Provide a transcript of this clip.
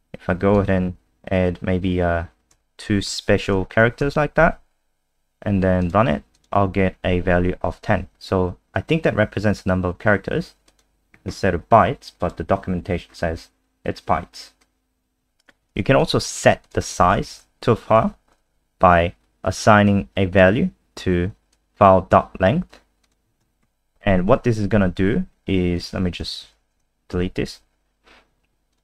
if I go ahead and add maybe 2 special characters like that and then run it, I'll get a value of 10. So I think that represents the number of characters instead of bytes, but the documentation says it's bytes. You can also set the size to a file by assigning a value to file.length. And what this is going to do is, let me just delete this.